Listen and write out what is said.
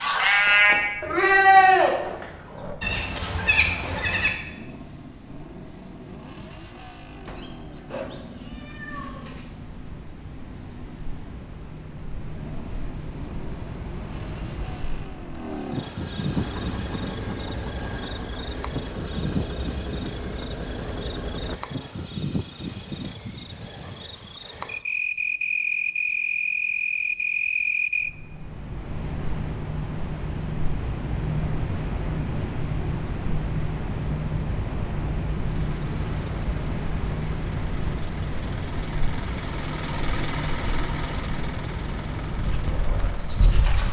(no speech)